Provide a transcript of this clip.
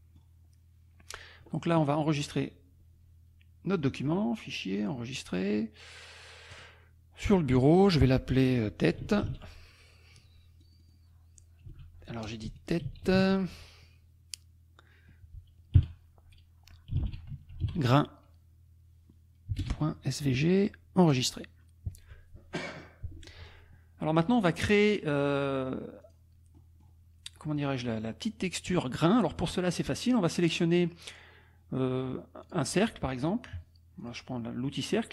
Donc là, on va enregistrer notre document, fichier, enregistré. Sur le bureau, je vais l'appeler tête. Alors j'ai dit tête. Grain.svg enregistré. Alors maintenant, on va créer comment dirais-je, la petite texture grain. Alors pour cela, c'est facile. On va sélectionner un cercle, par exemple. Là, je prends l'outil cercle.